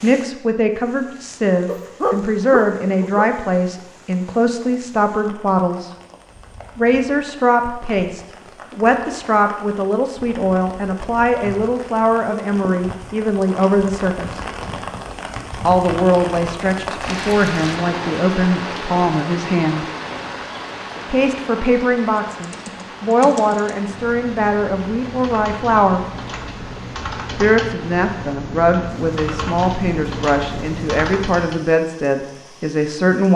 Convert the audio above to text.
Mix with a covered sieve and preserve in a dry place in closely stoppered bottles. Razor strop paste. Wet the strop with a little sweet oil and apply a little flour of emery evenly over the surface. All the world lay stretched before him like the open palm of his hand. Paste for papering boxes. Boil water and stir in batter of wheat or rye flour. Spirits of naphtha rubbed with a small painter's brush into every part of the bedstead is a certain